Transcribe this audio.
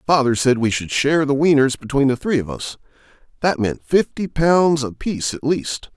Father said we should share the wieners between the 3 of us. That meant 50 pounds apiece at least.